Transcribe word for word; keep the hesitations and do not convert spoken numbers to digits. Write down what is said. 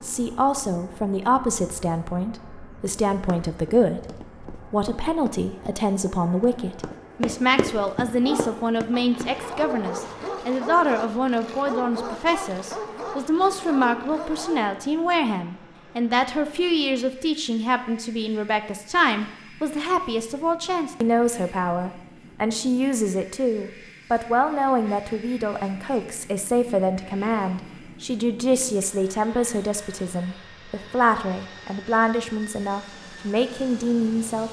See also, from the opposite standpoint, the standpoint of the good, what a penalty attends upon the wicked. Miss Maxwell, as the niece of one of Maine's ex-governors and the daughter of one of Boydorn's professors, was the most remarkable personality in Wareham, and that her few years of teaching happened to be in Rebecca's time was the happiest of all chances. She knows her power, and she uses it too, but well knowing that to wheedle and coax is safer than to command, she judiciously tempers her despotism with flattery and blandishments enough to make him deem himself